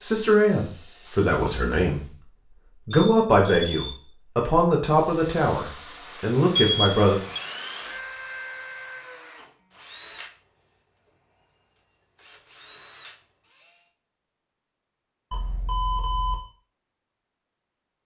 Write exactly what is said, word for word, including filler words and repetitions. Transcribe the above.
"Sister Anne," for that was her name, "go up, I beg you, upon the top of the tower, and look if my brother—"